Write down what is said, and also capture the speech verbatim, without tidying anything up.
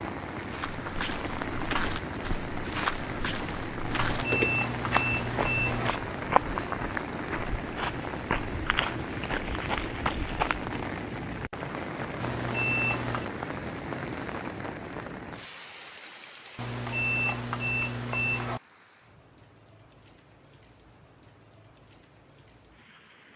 (no speech)